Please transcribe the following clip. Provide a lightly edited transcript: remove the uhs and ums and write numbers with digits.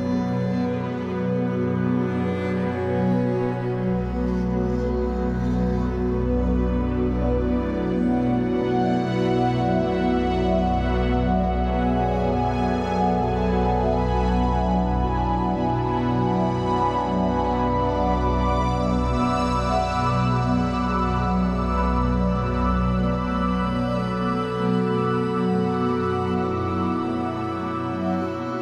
(no speech)